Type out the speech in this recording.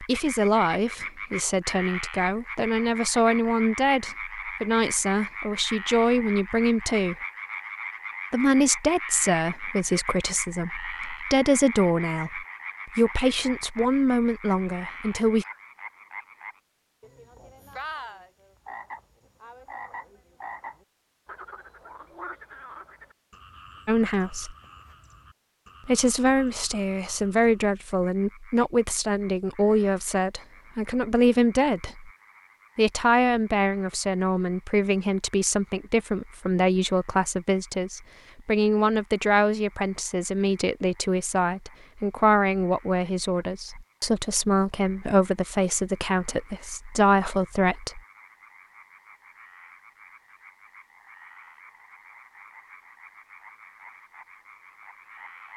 If he's alive, he said, turning to go, then I never saw anyone dead. Good night, sir. I wish you joy when you bring him to. The man is dead, sir, was his criticism. Dead as a doornail. Your patience 1 moment longer until we... own house. It is very mysterious and very dreadful, and notwithstanding all you have said, I cannot believe him dead. The attire and bearing of Sir Norman proving him to be something different from their usual class of visitors, bringing one of the drowsy apprentices immediately to his side, inquiring what were his orders. A sort of smile came over the face of the Count at this direful threat.